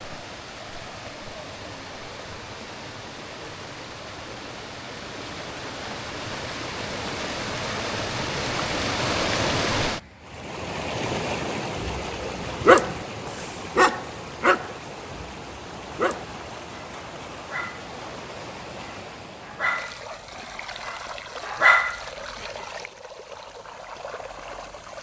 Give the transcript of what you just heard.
(no speech)